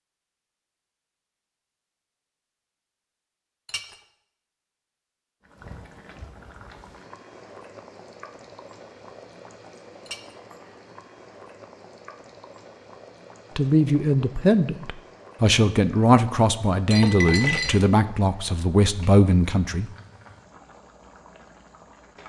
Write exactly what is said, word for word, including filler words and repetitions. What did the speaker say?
To leave you independent. I shall get right across by Dandaloo to the back blocks of the West Bogan country.